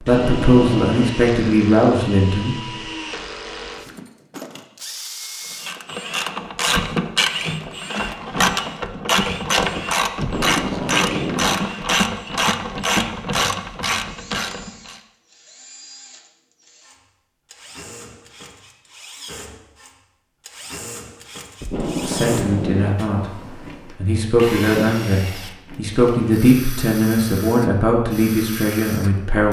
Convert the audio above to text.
That proposal unexpectedly roused Linton. Sentiment in her heart, and he spoke without anger. He spoke in the deep tenderness of one about to leave his treasure amid peril.